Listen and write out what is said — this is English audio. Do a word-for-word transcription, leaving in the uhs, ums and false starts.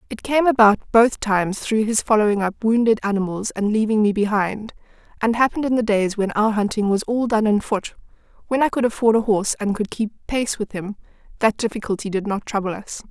It came about both times through his following up wounded animals and leaving me behind, and happened in the days when our hunting was all done on foot. When I could afford a horse and could keep pace with him, that difficulty did not trouble us.